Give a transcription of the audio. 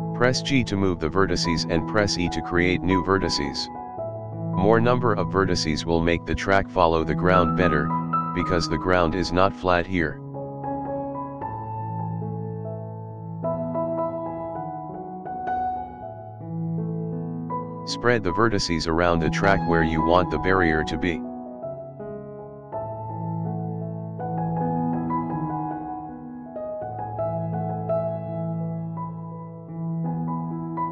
Press G to move the vertices and press E to create new vertices. More number of vertices will make the track follow the ground better, because the ground is not flat here. Spread the vertices around the track where you want the barrier to be.